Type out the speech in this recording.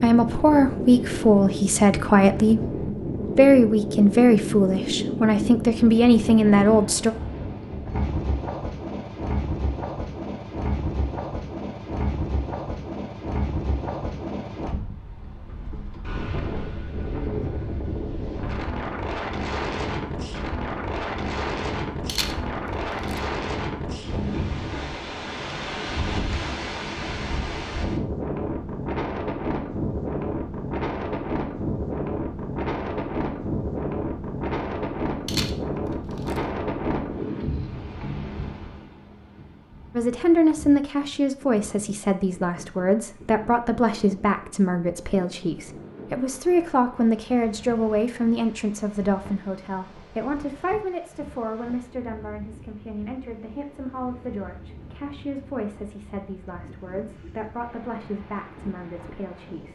"I am a poor, weak fool," he said quietly. "Very weak and very foolish, when I think there can be anything in that old story." There was a tenderness in the cashier's voice as he said these last words that brought the blushes back to Margaret's pale cheeks. It was 3 o'clock when the carriage drove away from the entrance of the Dolphin Hotel. It wanted 5 minutes to 4 when Mr. Dunbar and his companion entered the handsome hall of the George. The cashier's voice as he said these last words that brought the blushes back to Margaret's pale cheeks.